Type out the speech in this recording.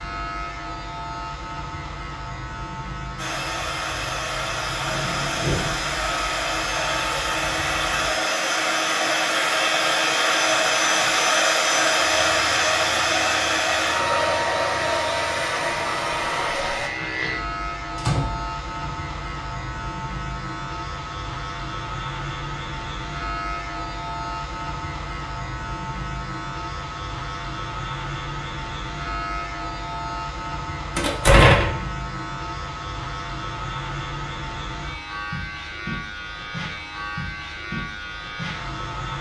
(no speech)